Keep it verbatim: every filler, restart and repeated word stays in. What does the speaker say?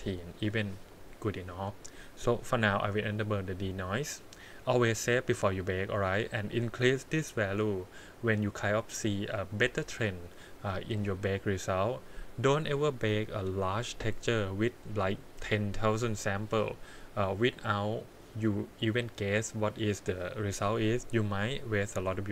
thirteen even good enough. So for now I will underburn the denoise. Always save before you bake, alright, and increase this value when you kind of see a better trend uh, in your bake result. Don't ever bake a large texture with like ten thousand sample uh, without you even guess what is the result is. You might waste a lot of